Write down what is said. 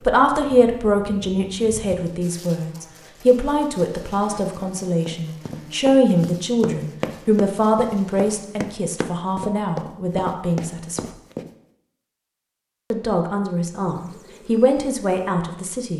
But after he had broken Jannuccio's head with these words, he applied to it the plaster of consolation, showing him the children, whom the father embraced and kissed for half an hour without being satisfied. The dog under his arm, he went his way out of the city.